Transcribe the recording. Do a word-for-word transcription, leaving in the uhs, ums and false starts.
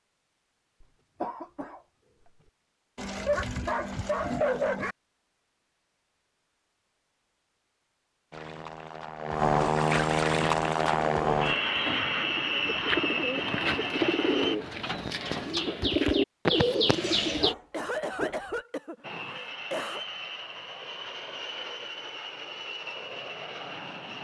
(no speech)